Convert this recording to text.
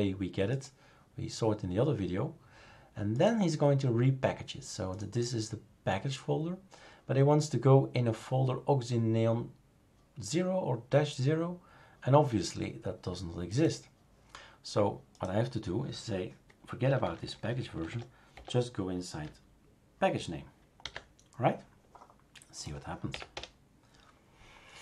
we get it. We saw it in the other video. And then he's going to repackage it. So this is the package folder, but he wants to go in a folder OxyNeon 0 or -0, and obviously that doesn't exist. So what I have to do is say, forget about this package version, just go inside package name. All right? Let's see what happens.